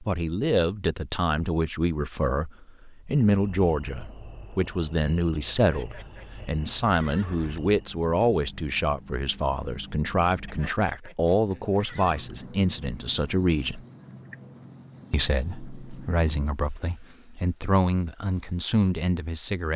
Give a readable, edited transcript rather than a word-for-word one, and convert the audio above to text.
but he lived at the time to which we refer in Middle Georgia, which was then newly settled, and Simon, whose wits were always too sharp for his father's, contrived to contract all the coarse vices incident to such a region," he said, rising abruptly, and throwing the unconsumed end of his cigarette